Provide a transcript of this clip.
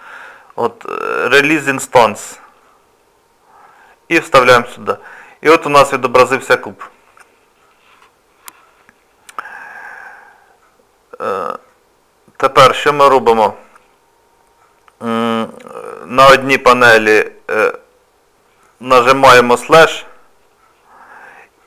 Вот релиз инстанс. И вставляем сюда. И вот у нас відобразився куб. Тепер, що ми робимо? На одній панелі нажимаємо слеш